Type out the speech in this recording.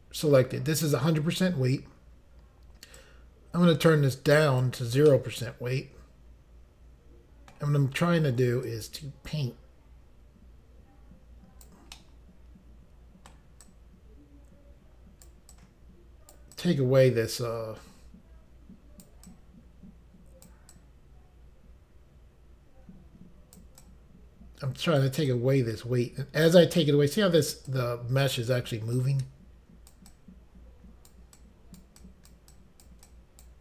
selected. This is 100% weight. I'm going to turn this down to 0% weight. And what I'm trying to do is to paint. Take away this I'm trying to take away this weight. And as I take it away, see how the mesh is actually moving?